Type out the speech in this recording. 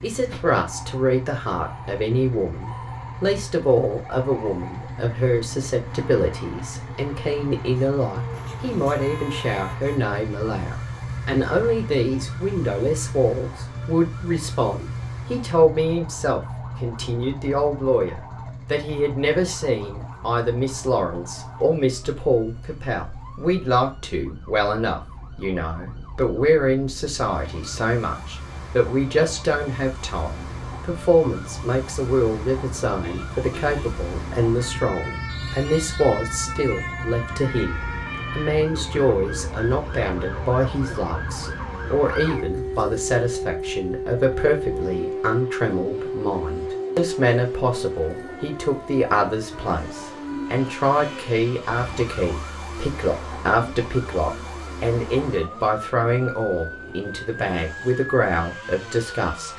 Is it for us to read the heart of any woman, least of all of a woman of her susceptibilities and keen inner life? He might even shout her name aloud, and only these windowless walls would respond. He told me himself, continued the old lawyer, that he had never seen either Miss Lawrence or Mr. Paul Capel. We'd like to, well enough, you know, but we're in society so much that we just don't have time. Performance makes a world of its own for the capable and the strong, and this was still left to him. A man's joys are not bounded by his likes, or even by the satisfaction of a perfectly untrammelled mind. In this manner possible, he took the other's place, and tried key after key, picklock after picklock, and ended by throwing all into the bag with a growl of disgust.